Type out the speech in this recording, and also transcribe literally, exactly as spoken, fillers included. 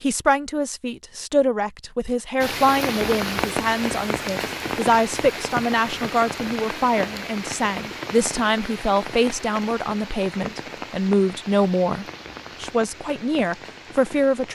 He sprang to his feet, stood erect, with his hair flying in the wind, his hands on his hips, his eyes fixed on the National Guardsmen who were firing, and sang. This time he fell face downward on the pavement, and moved no more, which was quite near, for fear of a